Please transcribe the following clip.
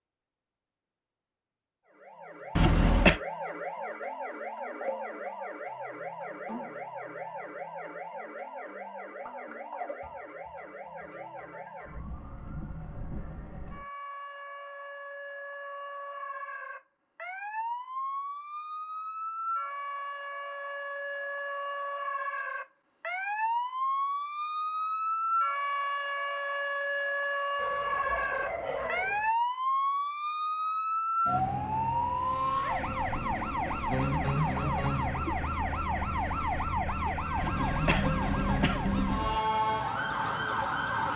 (no speech)